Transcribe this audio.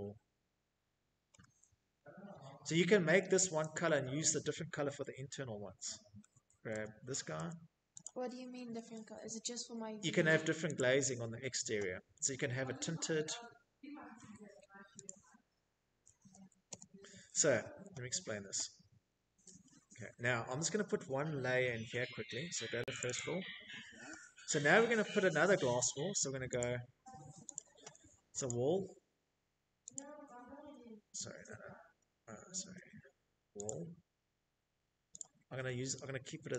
So you can make this one color and use the different color for the internal ones. Grab this guy. What do you mean different color? Is it just for my... You can have different glazing on the exterior. So you can have it tinted. So, let me explain this. Okay, now I'm just going to put one layer in here quickly. So go to the first floor. So now we're going to put another glass wall. So we're going to go... It's a wall. Sorry, no. Sorry. Wall. I'm going to keep it as